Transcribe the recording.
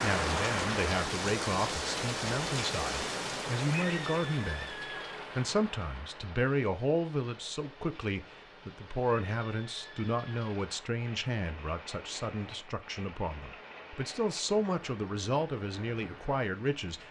Now and then they have to rake off a steep mountainside, as you might a garden bed, and sometimes to bury a whole village so quickly that the poor inhabitants do not know what strange hand brought such sudden destruction upon them. But still so much of the result of his nearly acquired riches